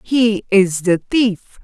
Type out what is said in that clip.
He is the thief.